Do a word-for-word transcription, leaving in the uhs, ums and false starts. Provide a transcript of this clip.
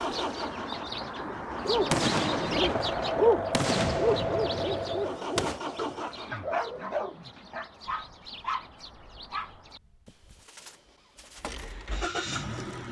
(no speech)